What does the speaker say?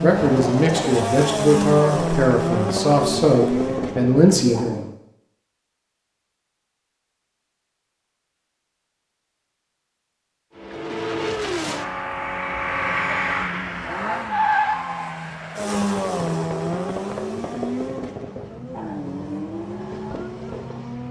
The record is a mixture of vegetable tar, paraffin, soft soap, and linseed oil.